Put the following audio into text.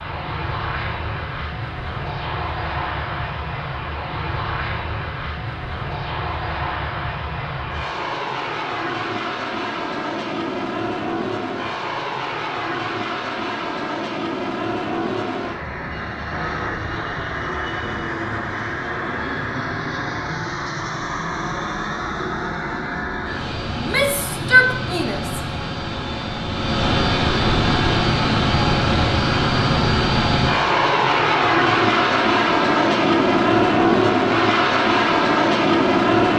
(no speech)